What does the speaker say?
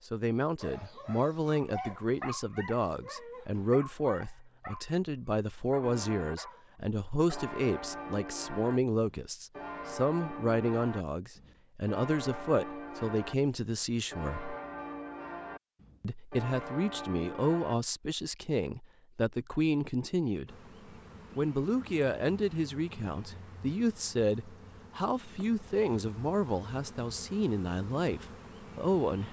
So they mounted, marveling at the greatness of the dogs, and rode forth, attended by the 4 wazirs, and a host of apes like swarming locusts, some riding on dogs, and others afoot, till they came to the seashore. It hath reached me, O auspicious king, that the queen continued. When Bulukiya ended his recount, the youth said, How few things of marvel hast thou seen in thy life, O